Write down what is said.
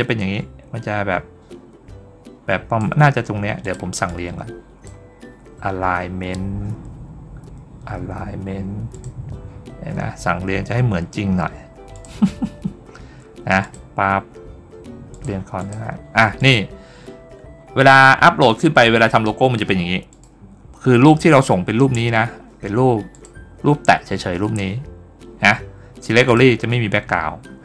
จะเป็นอย่างนี้มันจะแบบน่าจะตรงเนี้ยเดี๋ยวผมสั่งเรียงก่อน alignment นะสั่งเรียงจะให้เหมือนจริงหน่อย นะปั๊บเรียงคอนนะนี่เวลาอัปโหลดขึ้นไปเวลาทำโลโก้มันจะเป็นอย่างนี้คือรูปที่เราส่งเป็นรูปนี้นะเป็นรูปแตะเฉยๆรูปนี้นะ select gallery จะไม่มีแบ็กกราวด์